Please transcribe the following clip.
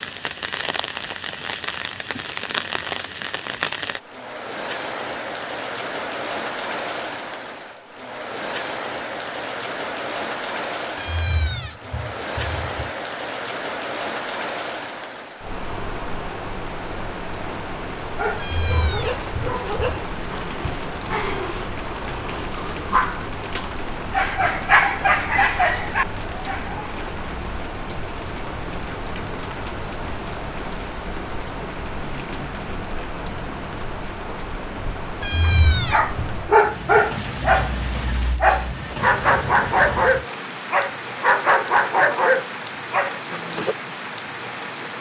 (no speech)